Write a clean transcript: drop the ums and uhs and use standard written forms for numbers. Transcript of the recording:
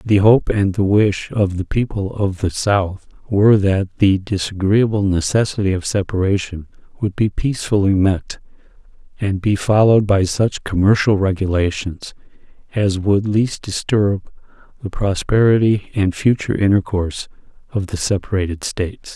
The hope and the wish of the people of the South were that the disagreeable necessity of separation would be peacefully met and be followed by such commercial regulations as would least disturb the prosperity and future intercourse of the separated states.